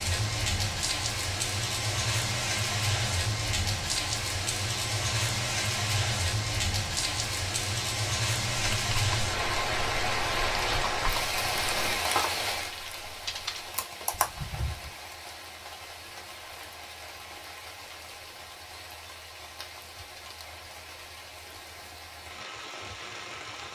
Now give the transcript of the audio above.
(no speech)